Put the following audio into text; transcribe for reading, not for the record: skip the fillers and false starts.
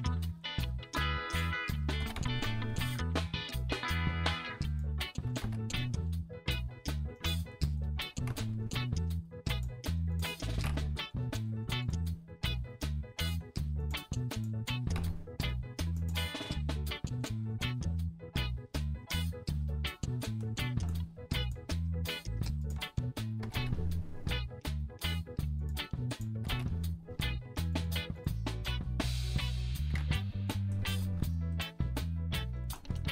(no speech)